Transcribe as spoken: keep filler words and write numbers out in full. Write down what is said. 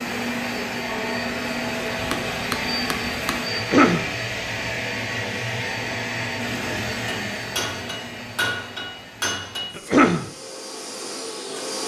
(no speech)